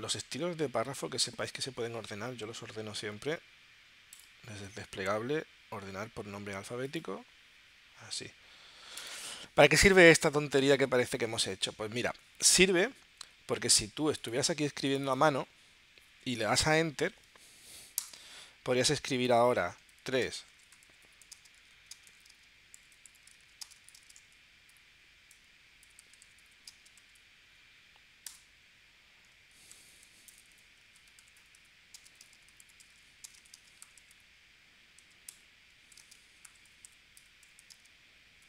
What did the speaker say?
Los estilos de párrafo que sepáis que se pueden ordenar, yo los ordeno siempre desde el desplegable, ordenar por nombre alfabético, así. ¿Para qué sirve esta tontería que parece que hemos hecho? Pues mira, sirve porque si tú estuvieras aquí escribiendo a mano y le das a Enter, podrías escribir ahora 3,